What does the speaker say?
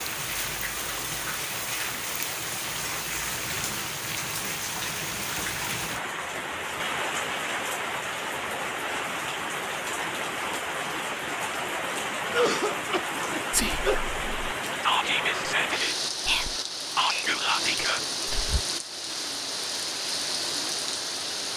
(no speech)